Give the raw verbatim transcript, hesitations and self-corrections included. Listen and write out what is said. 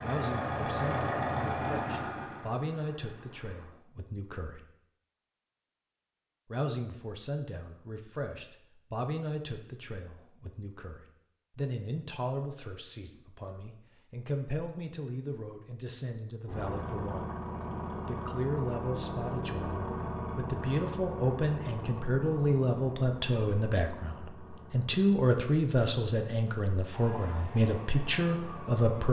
Rousing for scented and refreshed, Bobby and I took the trail with new courage. Rousing before sundown, refreshed, Bobby and I took the trail with new courage. Then an intolerable thirst seized upon me and compelled me to leave the road and descend into the valley for water. The clear, level spot adjoining, with the beautiful, open, and comparatively level plateau in the background, and two or three vessels at anchor in the foreground, made a picture of a perfect